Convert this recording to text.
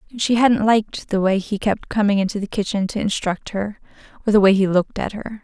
She hadn't liked the way he kept coming into the kitchen to instruct her, or the way he looked at her.